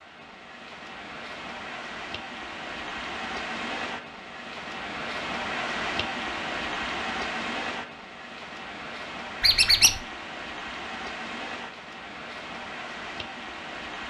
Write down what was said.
(no speech)